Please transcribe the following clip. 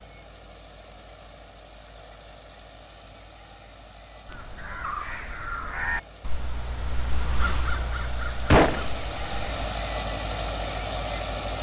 (no speech)